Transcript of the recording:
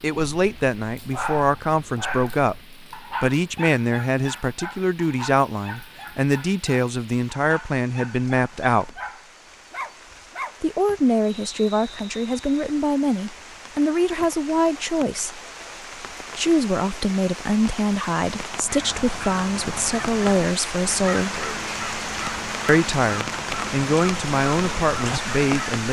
It was late that night before our conference broke up, but each man there had his particular duties outlined, and the details of the entire plan had been mapped out. The ordinary history of our country has been written by many, and the reader has a wide choice. Shoes were often made of untanned hide, stitched with thongs with several layers for a sole. Very tired, and going to my own apartments, bathed and